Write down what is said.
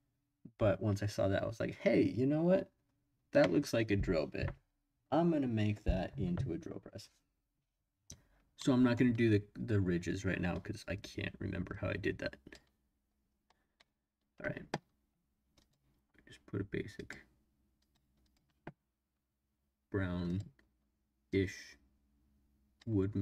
But once I saw that, I was like, hey, you know what? That looks like a drill bit. I'm going to make that into a drill press. So I'm not going to do the ridges right now because I can't remember how I did that. All right. Just put a basic brown-ish wood